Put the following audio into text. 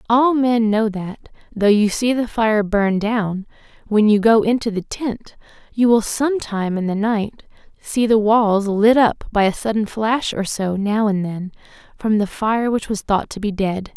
All men know that, though you see the fire burn down, when you go into the tent, you will sometime in the night see the walls lit up by a sudden flash or so now and then, from the fire which was thought to be dead.